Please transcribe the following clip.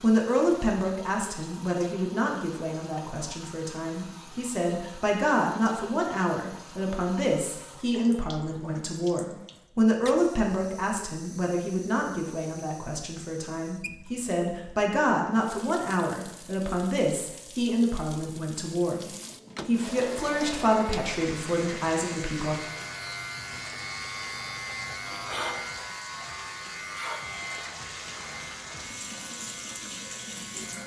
When the Earl of Pembroke asked him whether he would not give way on that question for a time, he said, "By God, not for 1 hour," and upon this he and the Parliament went to war. When the Earl of Pembroke asked him whether he would not give way on that question for a time, he said, "By God, not for 1 hour," and upon this he and the Parliament went to war. He flourished Father Petre before the eyes of the people.